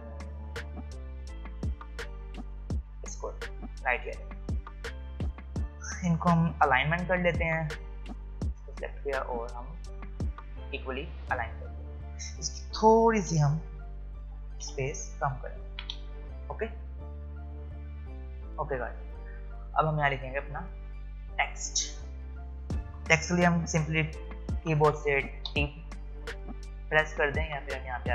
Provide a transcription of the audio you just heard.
इसको राइट किया, इनको हम अलाइनमेंट कर लेते हैं, सेलेक्ट किया और हम इक्वली अलाइन कर देंगे। इसकी थोड़ी सी हम स्पेस कम करेंगे। ओके गाइस, अब हम यहाँ लिखेंगे अपना टेक्स्ट। टेक्स्ट के लिए हम सिंपली कीबोर्ड से T प्रेस कर दें या फिर हम यहाँ पे